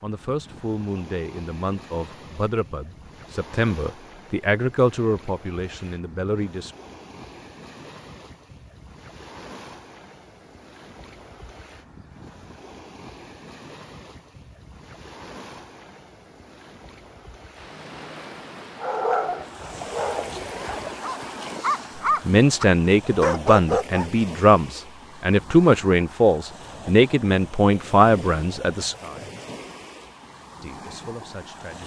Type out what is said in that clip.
On the first full moon day in the month of Bhadrapad, September, the agricultural population in the Bellary district men stand naked on the bund and beat drums, and if too much rain falls, naked men point firebrands at the sky. It is full of such tragedy.